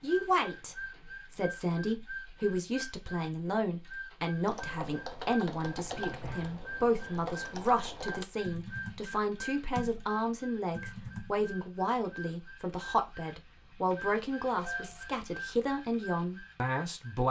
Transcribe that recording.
"You wait," said Sandy, who was used to playing alone and not having anyone dispute with him. Both mothers rushed to the scene to find 2 pairs of arms and legs waving wildly from the hotbed, while broken glass was scattered hither and yon.